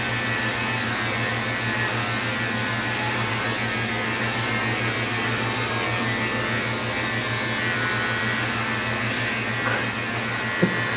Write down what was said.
(no speech)